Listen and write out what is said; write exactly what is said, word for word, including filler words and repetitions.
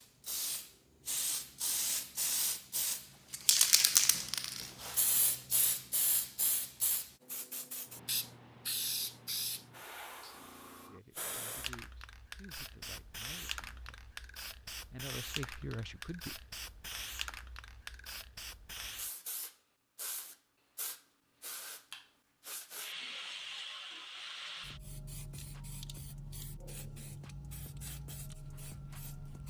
And how safe here as you could be.